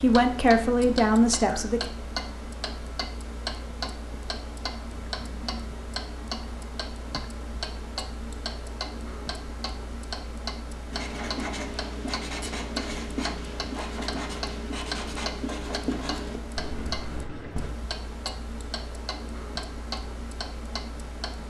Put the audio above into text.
He went carefully down the steps of the cave.